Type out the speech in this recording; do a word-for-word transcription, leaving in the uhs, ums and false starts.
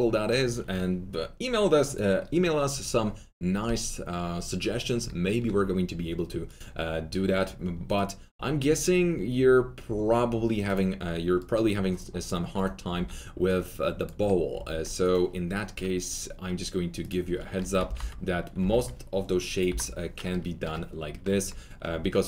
that is, and uh, email us uh, email us some nice uh, suggestions. Maybe we're going to be able to uh, do that, but I'm guessing you're probably having uh, you're probably having some hard time with uh, the bowl. Uh, so in that case, I'm just going to give you a heads up that most of those shapes uh, can be done like this, uh, because